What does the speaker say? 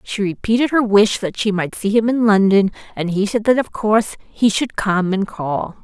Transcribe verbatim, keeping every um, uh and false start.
She repeated her wish that she might see him in London, and he said that of course he should come and call.